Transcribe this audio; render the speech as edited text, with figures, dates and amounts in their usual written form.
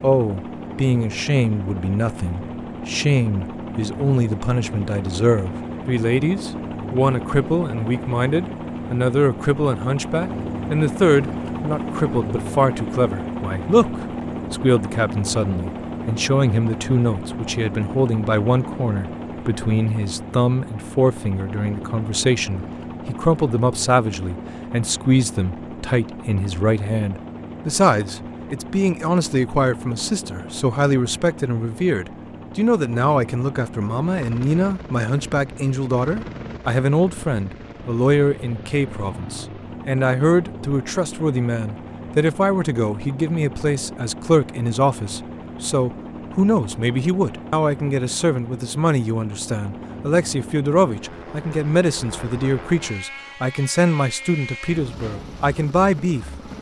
Oh, being ashamed would be nothing. Shame is only the punishment I deserve. 3 ladies, one a cripple and weak-minded, another a cripple and hunchback, and the third not crippled but far too clever. Why, look! Squealed the captain suddenly, and showing him the 2 notes which he had been holding by one corner between his thumb and forefinger during the conversation, he crumpled them up savagely and squeezed them tight in his right hand. Besides, it's being honestly acquired from a sister, so highly respected and revered. Do you know that now I can look after Mama and Nina, my hunchback angel daughter? I have an old friend, a lawyer in K province, and I heard through a trustworthy man that if I were to go, he'd give me a place as clerk in his office. So, who knows, maybe he would. Now I can get a servant with this money, you understand. Alexei Fyodorovich, I can get medicines for the dear creatures. I can send my student to Petersburg. I can buy beef.